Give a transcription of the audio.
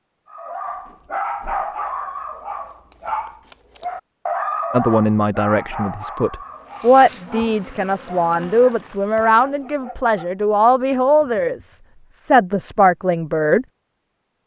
Another one in my direction with his foot. What deeds can a swan do but swim around and give pleasure to all beholders? Said the sparkling bird.